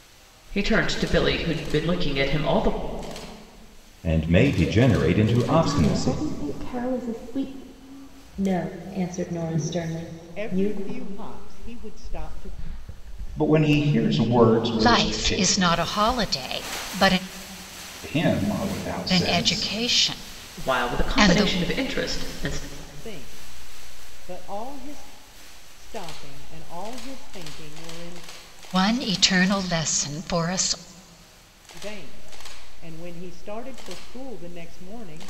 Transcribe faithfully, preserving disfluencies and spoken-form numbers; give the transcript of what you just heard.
He turned to Billy, who'd been looking at him all the... and may degenerate into obstinacy. Doesn't think Carol is asleep. No, answered Nora sternly. Every few hops he would stop to... But when he hears words... Life is not a holiday, but an... him without an education. While with a combination the... of interest and... think. But all his stopping and all his thinking were in... one eternal lesson for us. Vain. And when he started for school the next morning,